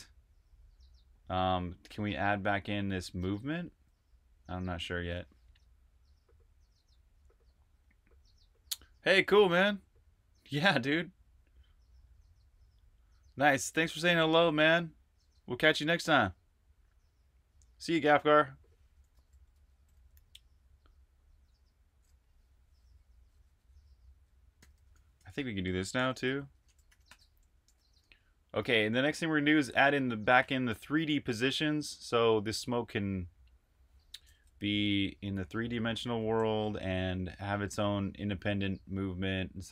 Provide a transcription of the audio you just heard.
Can we add back in this movement? I'm not sure yet. Hey, cool, man. Yeah, dude. Nice. Thanks for saying hello, man. We'll catch you next time. See you, Gafgar. I think we can do this now, too. Okay, and the next thing we're going to do is add in back in the 3D positions, so this smoke can be in the 3-dimensional world and have its own independent movement and